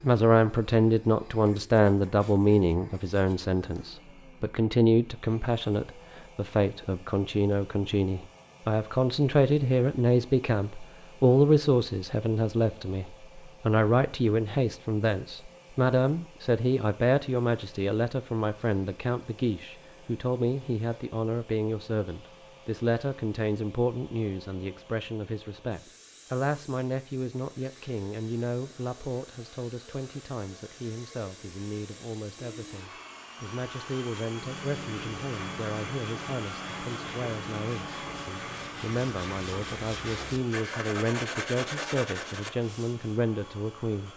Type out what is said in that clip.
Mazarin pretended not to understand the double meaning of his own sentence, but continued to compassionate the fate of Concino Concini. "I have concentrated here at Naseby camp all the resources Heaven has left to me, and I write to you in haste from thence. Madame," said he, "I bear to your majesty a letter from my friend the Count de Guiche, who told me he had the honor of being your servant. This letter contains important news and the expression of his respect. Alas, my nephew is not yet king, and you know Laporte has told us 20 times that he himself is in need of almost everything. His majesty will then take refuge in Holland, where I hear his highness the Prince of Wales now is. Remember, my lord, that I shall esteem you as having rendered the greatest service that a gentleman can render to a queen.